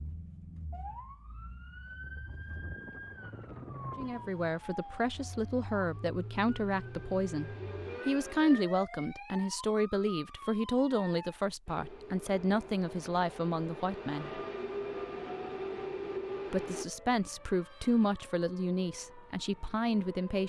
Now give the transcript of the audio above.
Searching everywhere for the precious little herb that would counteract the poison. He was kindly welcomed and his story believed, for he told only the first part and said nothing of his life among the white men. But the suspense proved too much for little Eunice, and she pined with impatience